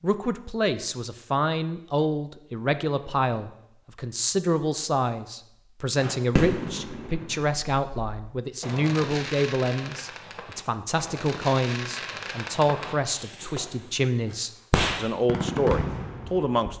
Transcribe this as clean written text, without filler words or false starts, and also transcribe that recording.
Rookwood Place was a fine, old, irregular pile of considerable size, presenting a rich, picturesque outline with its innumerable gable ends, its fantastical coigns, and tall crest of twisted chimneys. It's an old story, told amongst